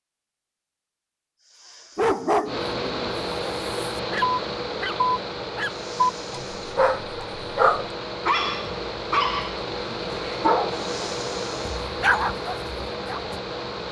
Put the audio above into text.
(no speech)